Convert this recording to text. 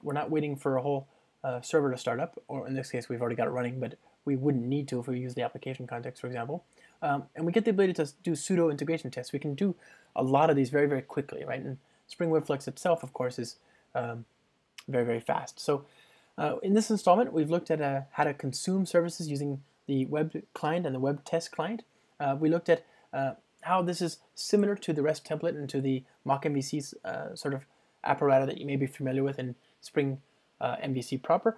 we're not waiting for a whole server to start up, or in this case we've already got it running, but we wouldn't need to if we use the application context, for example. And we get the ability to do pseudo integration tests. We can do a lot of these very, very quickly, right? And Spring WebFlex itself, of course, is very, very fast. So in this installment, we've looked at how to consume services using the web client and the web test client. We looked at how this is similar to the REST template and to the mock MVC sort of apparatus that you may be familiar with in Spring MVC proper.